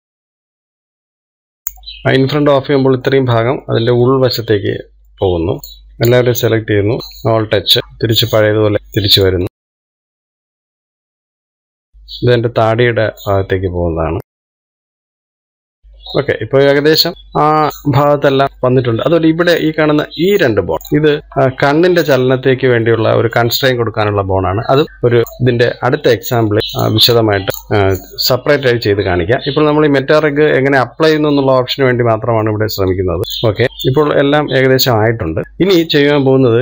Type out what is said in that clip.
In front of ചെയ്യുമ്പോൾ ഇത്രയും ഭാഗം അതിൻ്റെ ഉൾവശത്തേക്ക് പോകുന്നു. എല്ലാവരും സെലക്ട് ചെയ്യുന്നു, ഓൾ ടച്ച്, തിരിച്ച് പഴയതുപോലെ തിരിച്ചു വരുന്നു. ഇതെൻ്റെ താടിയുടെ ഭാഗത്തേക്ക് പോകുന്നതാണ്. ഓക്കെ, ഇപ്പോൾ ഏകദേശം ആ ഭാഗത്തെല്ലാം വന്നിട്ടുണ്ട്. അതുപോലെ ഇവിടെ ഈ കാണുന്ന ഈ 2 ബോൺ, ഇത് കണ്ണിന്റെ ചലനത്തേക്ക് വേണ്ടിയുള്ള ഒരു കൺസ്ട്രെയിൻ കൊടുക്കാനുള്ള ബോണാണ്. അത് ഇതിന്റെ അടുത്ത എക്സാമ്പിളിൽ വിശദമായിട്ട് സെപ്പറേറ്റ് ആയി ചെയ്ത് കാണിക്കാം. ഇപ്പോൾ നമ്മൾ ഈ മെറ്റാറിഗ് എങ്ങനെ അപ്ലൈ ചെയ്യുന്നു എന്നുള്ള ഓപ്ഷന് വേണ്ടി മാത്രമാണ് ഇവിടെ ശ്രമിക്കുന്നത്. ഓക്കെ, ഇപ്പോൾ എല്ലാം ഏകദേശം ആയിട്ടുണ്ട്. ഇനി ചെയ്യാൻ പോകുന്നത്